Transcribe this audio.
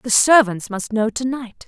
The servants must know tonight.